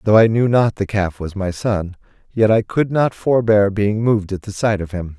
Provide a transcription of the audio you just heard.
Though I knew not the calf was my son, yet I could not forbear being moved at the sight of him.